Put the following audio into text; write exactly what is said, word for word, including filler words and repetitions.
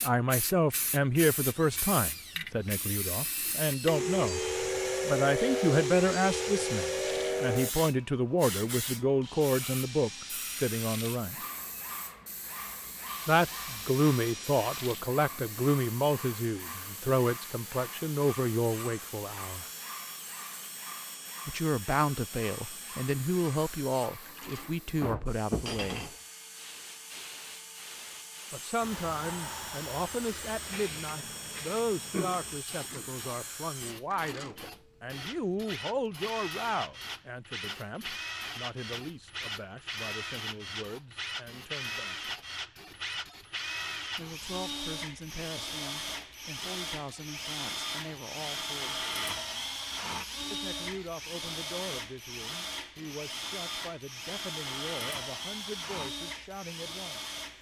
I myself am here for the first time, said Nekhludoff, and don't know. But I think you had better ask this man. And he pointed to the warder with the gold cords and the book, sitting on the right. That gloomy thought will collect a gloomy multitude and throw its complexion over your wakeful hour. But you are bound to fail, and then who will help you all if we too are put out of the way? But sometimes, and oftenest at midnight, those dark receptacles are flung wide open. And you hold your row, answered the tramp, not in the least abashed by the sentinel's words, and turned back. There were twelve prisons in Paris then, and forty thousand in France, and they were all full. As Nekhludoff opened the door of this room, he was struck by the deafening roar of a hundred voices shouting at once.